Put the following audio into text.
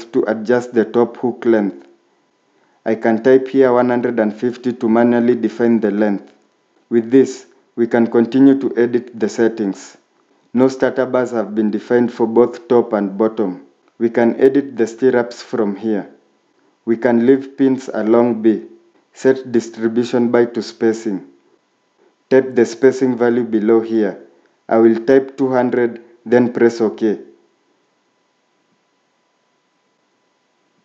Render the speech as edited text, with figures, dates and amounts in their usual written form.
to adjust the top hook length. I can type here 150 to manually define the length. With this, we can continue to edit the settings. No starter bars have been defined for both top and bottom. We can edit the stirrups from here. We can leave pins along B. Set distribution by to spacing. Type the spacing value below here. I will type 200, then press OK.